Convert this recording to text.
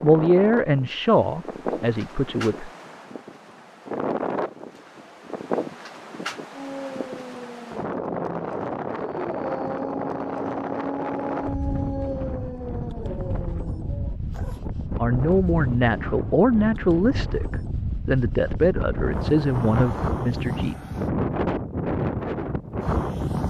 Molière and Shaw, as he puts it with are no more natural or naturalistic than the deathbed utterances in one of Mr. G.